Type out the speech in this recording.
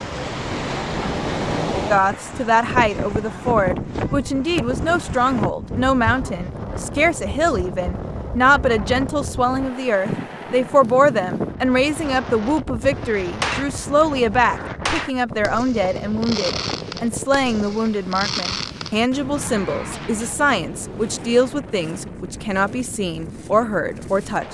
Goths to that height over the ford, which indeed was no stronghold, no mountain, scarce a hill even, not but a gentle swelling of the earth, they forbore them, and raising up the whoop of victory, drew slowly aback, picking up their own dead and wounded, and slaying the wounded markmen. Tangible symbols is a science which deals with things which cannot be seen, or heard, or touched.